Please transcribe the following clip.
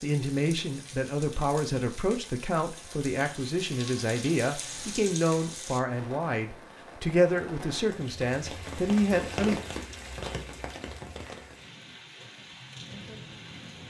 The intimation that other powers had approached the Count for the acquisition of his idea became known far and wide, together with the circumstance that he had